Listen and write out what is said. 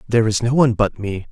There is no one but me.